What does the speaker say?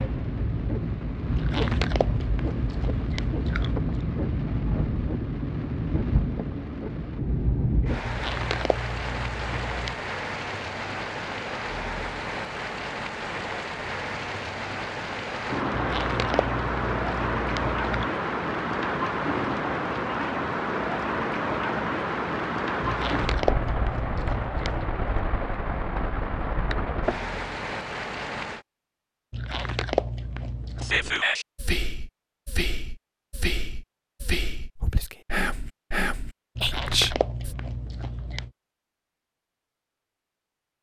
(no speech)